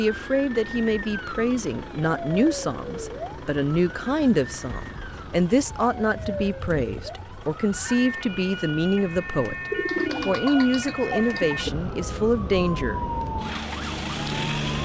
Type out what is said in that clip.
afraid that he may be praising not new songs, but a new kind of song, and this ought not to be praised, or conceived to be the meaning of the poet. For any musical innovation is full of danger.